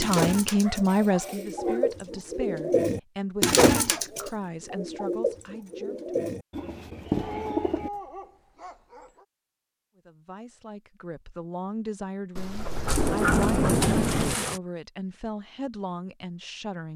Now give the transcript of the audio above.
Time came to my rescue the spirit of despair, and with frantic cries and struggles, I jerked with a vice-like grip the long-desired ring. I writhed over it and fell headlong and shuddering.